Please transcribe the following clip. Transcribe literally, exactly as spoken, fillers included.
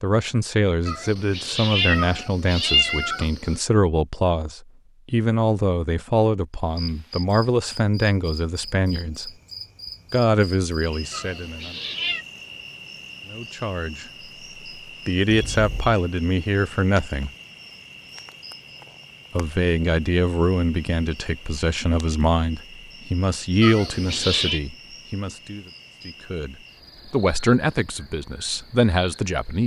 The Russian sailors exhibited some of their national dances, which gained considerable applause, even although they followed upon the marvelous fandangos of the Spaniards. God of Israel, he said in an un- No charge. The idiots have piloted me here for nothing. A vague idea of ruin began to take possession of his mind. He must yield to necessity. He must do the best he could. The Western ethics of business then has the Japanese.